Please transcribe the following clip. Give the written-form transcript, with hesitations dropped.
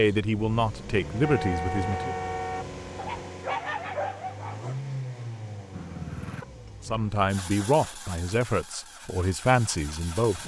that he will not take liberties with his material. Sometimes be wrought by his efforts or his fancies in both.